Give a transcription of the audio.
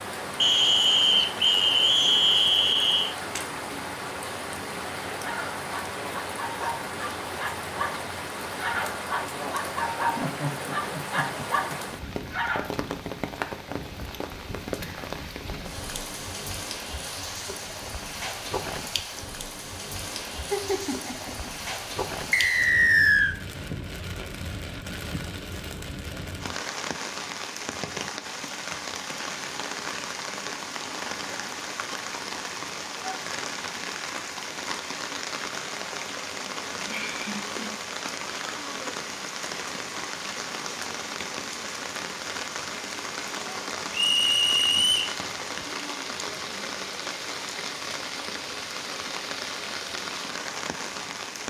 (no speech)